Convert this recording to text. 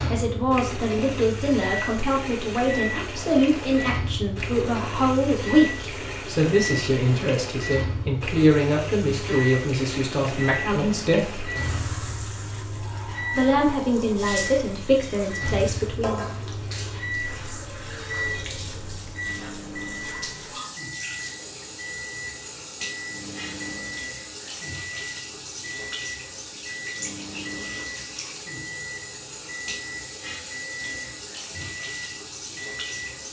as it was the little dinner compelled her to wait in absolute inaction through the whole week. So this is your interest, is it, in clearing up the mystery of Mrs. Eustace Macdonald's death? The lamp having been lighted and fixed in its place between them.